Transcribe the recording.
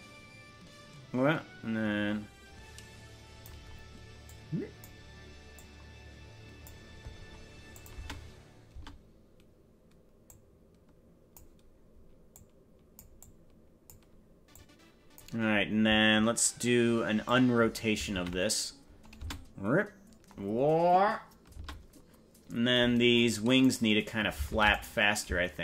What? And then... Alright, and then let's do an unrotation of this. Rip. And then these wings need to kind of flap faster, I think.